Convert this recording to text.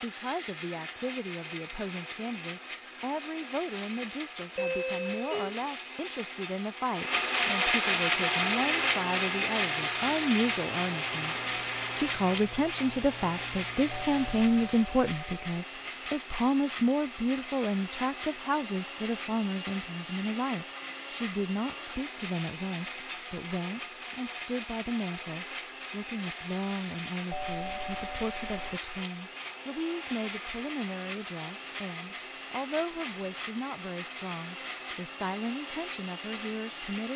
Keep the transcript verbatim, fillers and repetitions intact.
Because of the activity of the opposing candidate, every voter in the district had become more or less interested in the fight, and people were taking one side or the other with unusual earnestness. She called attention to the fact that this campaign was important because it promised more beautiful and attractive houses for the farmers and townsmen alike. She did not speak to them at once, but went and stood by the mantel, looking up long and earnestly at the portrait of the twin. Louise made the preliminary address, and, although her voice was not very strong, the silent attention of her hearers permitted